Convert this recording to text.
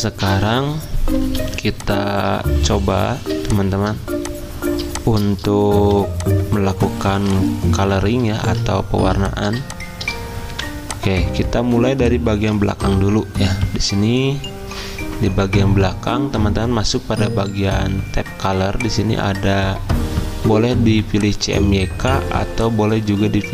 Sekarang kita coba teman-teman untuk melakukan coloring ya, atau pewarnaan. Oke, kita mulai dari bagian belakang dulu ya. Di sini di bagian belakang teman-teman masuk pada bagian tab color. Di sini ada, boleh dipilih CMYK atau boleh juga dipilih